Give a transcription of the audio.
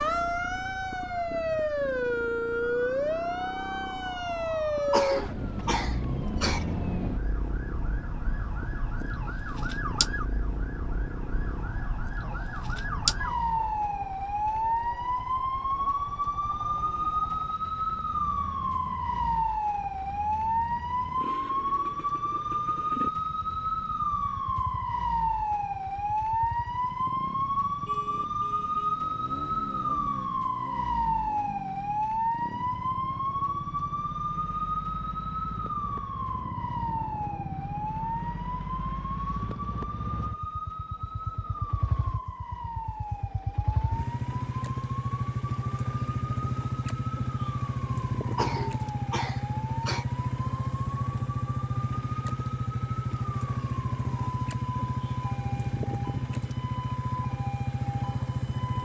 (no speech)